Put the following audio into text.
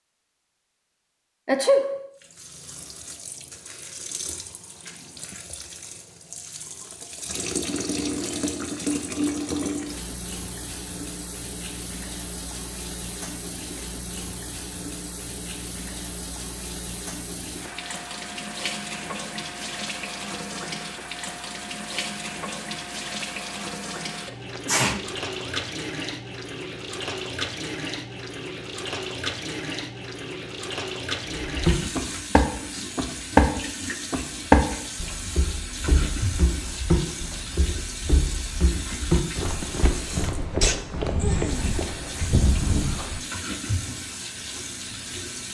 Achoo!